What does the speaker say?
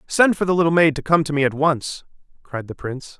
"Send for the little maid to come to me at once," cried the prince.